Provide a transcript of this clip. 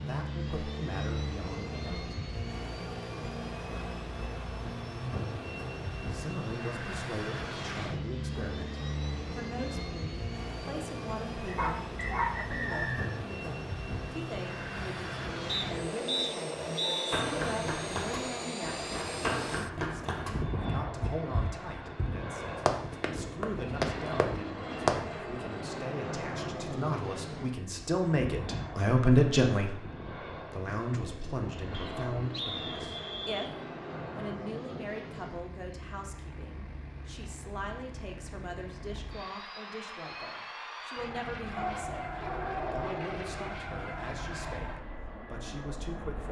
That will put the matter beyond doubt. Simile was persuaded to try the experiment. For nose bleed, place a water cleaner between upper lip and middle. Toothache may be cured by a written statement, silhouette, and laying on the neck. You've got to hold on tight, Ned said. Screw the nuts down again. If we can stay attached to the Nautilus, we can still make it. I opened it gently. The lounge was plunged in profound darkness. If, when a newly married couple go to housekeeping, she slyly takes her mother's dishcloth or dishwiper, she will never be homesick. God would have stopped her as she spake, but she was too quick for